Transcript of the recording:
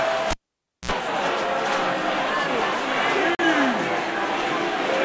(no speech)